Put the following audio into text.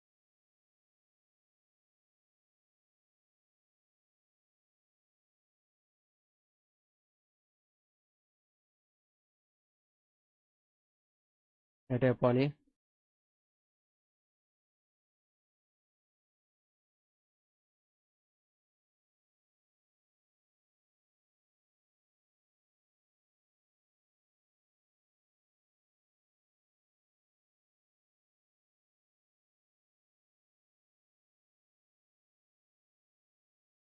Ada apa nih?